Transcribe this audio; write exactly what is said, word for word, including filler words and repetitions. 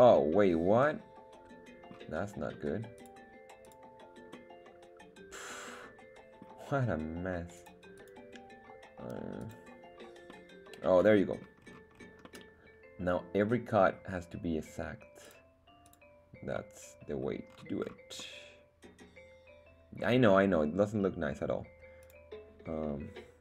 Oh, wait, what? That's not good. What a mess. Uh, oh, there you go. Now every card has to be exact. That's the way to do it. I know, I know, it doesn't look nice at all. Um,